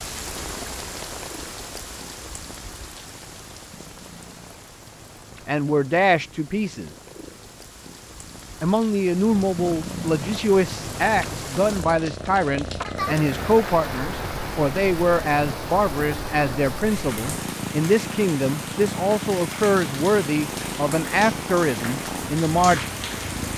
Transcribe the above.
and were dashed to pieces. Among the innumerable flagitious acts done by this tyrant and his co-partners, for they were as barbarous as their principal, in this kingdom, this also occurs worthy of an aphorism in the margin.